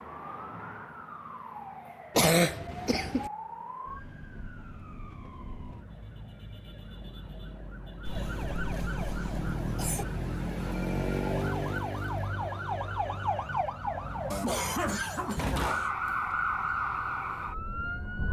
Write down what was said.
(no speech)